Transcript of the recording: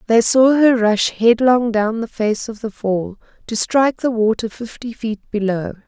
They saw her rush headlong down the face of the fall to strike the water 50 feet below.